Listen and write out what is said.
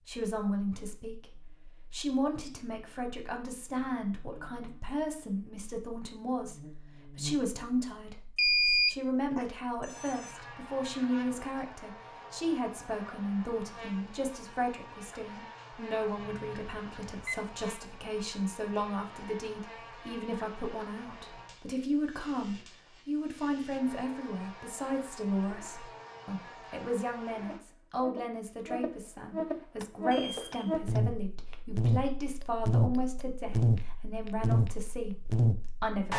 She was unwilling to speak. She wanted to make Frederick understand what kind of person Mr. Thornton was, but she was tongue-tied. She remembered how at first, before she knew his character, she had spoken and thought of him just as Frederick was doing. No one would read a pamphlet of self-justification so long after the deed, even if I put one out. But if you would come, you would find friends everywhere besides Dolores. Oh, it was young Leonards, old Leonards the draper's son, as great a scamp as ever lived, who plagued his father almost to death and then ran off to sea. I never